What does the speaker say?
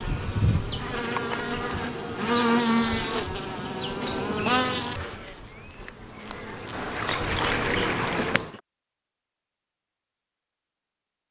(no speech)